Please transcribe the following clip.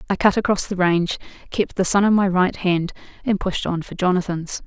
I cut across the range, kept the sun in my right hand, and pushed on for Jonathan's.